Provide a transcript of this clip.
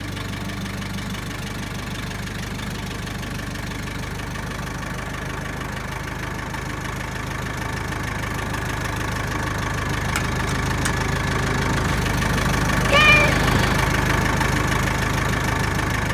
(no speech)